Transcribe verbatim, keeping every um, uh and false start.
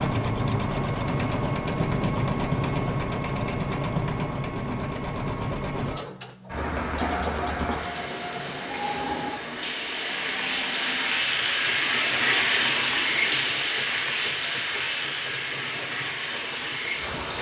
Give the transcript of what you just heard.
(no speech)